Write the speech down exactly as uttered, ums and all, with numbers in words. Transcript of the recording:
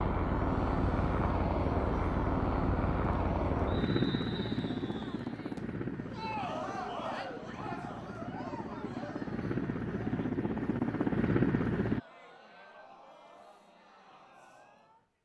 (no speech)